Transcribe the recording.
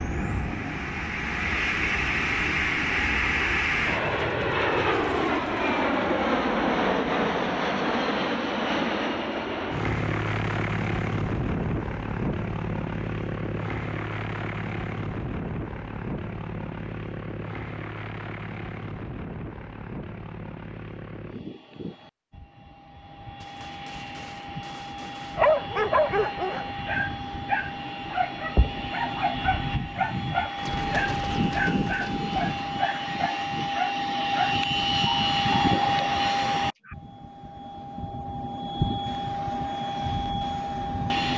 (no speech)